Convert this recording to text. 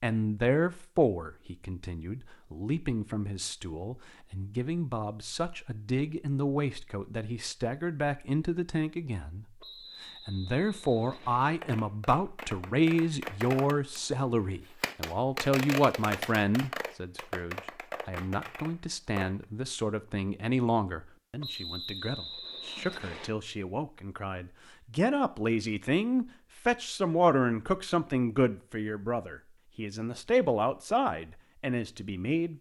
And therefore, he continued, leaping from his stool and giving Bob such a dig in the waistcoat that he staggered back into the tank again, and therefore I am about to raise your salary. Now, I'll tell you what, my friend, said Scrooge, I am not going to stand this sort of thing any longer. Then she went to Gretel, shook her till she awoke, and cried, Get up, lazy thing! Fetch some water and cook something good for your brother. He is in the stable outside, and is to be made